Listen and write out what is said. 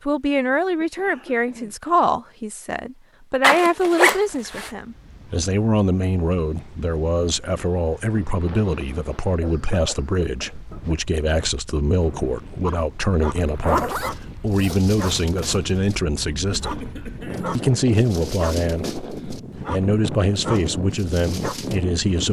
"'Twill be an early return of Carrington's call," he said, "but I have a little business with him." As they were on the main road, there was, after all, every probability that the party would pass the bridge, which gave access to the mill court, without turning in apart, or even noticing that such an entrance existed. "He can see him," replied Anne, "and notice by his face which of them it is he associates